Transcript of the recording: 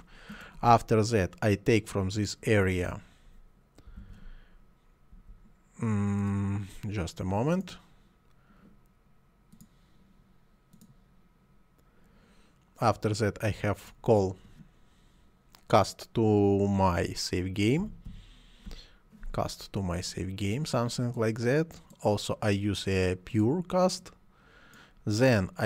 After that, I take from this area, just a moment. After that, I have call cast to my save game. Cast to my save game, something like that. Also, I use a pure cast. Then